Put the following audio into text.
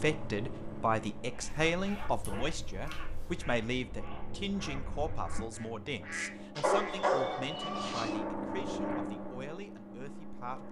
affected by the exhaling of the moisture, which may leave the tinging corpuscles more dense, and something augmented by the accretion of the oily and earthy part